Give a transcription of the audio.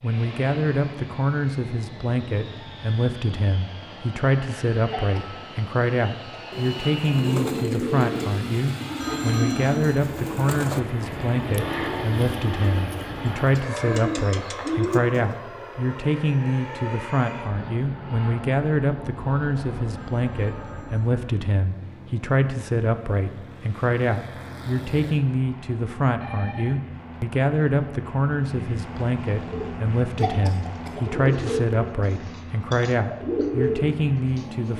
When we gathered up the corners of his blanket and lifted him, he tried to sit upright and cried out, "You're taking me to the front, aren't you?" When we gathered up the corners of his blanket and lifted him, he tried to sit upright and cried out, "You're taking me to the front, aren't you?" When we gathered up the corners of his blanket and lifted him, he tried to sit upright and cried out, "You're taking me to the front, aren't you?" We gathered up the corners of his blanket and lifted him. He tried to sit upright and cried out, "You're taking me to the